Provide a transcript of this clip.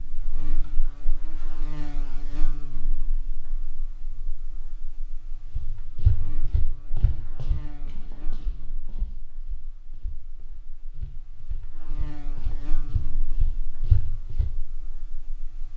(no speech)